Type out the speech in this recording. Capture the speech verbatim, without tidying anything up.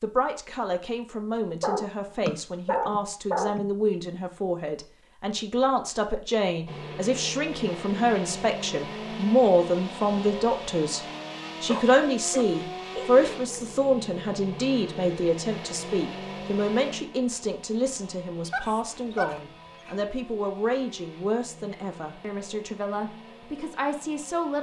The bright colour came for a moment into her face when he asked to examine the wound in her forehead, and she glanced up at Jane, as if shrinking from her inspection more than from the doctor's. She could only see, for if Mister Thornton had indeed made the attempt to speak, the momentary instinct to listen to him was past and gone, and their people were raging worse than ever. Mister Travilla, because I see so little